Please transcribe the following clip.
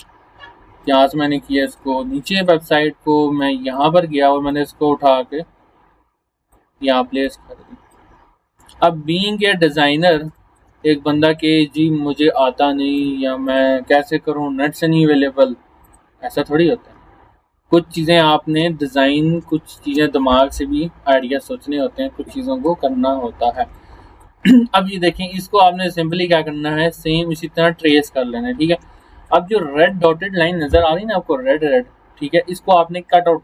यहाँ से मैंने किया इसको नीचे वेबसाइट को, मैं यहाँ पर गया और मैंने इसको उठा के यहाँ प्लेस कर दी। अब बीइंग ए डिज़ाइनर एक बंदा के जी मुझे आता नहीं या मैं कैसे करूँ, नेट से नहीं अवेलेबल, ऐसा थोड़ी होता है। कुछ चीज़ें आपने डिज़ाइन, कुछ चीज़ें दिमाग से भी आइडिया सोचने होते हैं, कुछ चीज़ों को करना होता है। अब ये देखें, इसको आपने सिंपली क्या करना है, सेम इसी तरह ट्रेस कर लेना है, ठीक है। अब जो रेड डॉटेड लाइन नज़र आ रही है ना आपको, रेड, ठीक है, इसको आपने कट आउट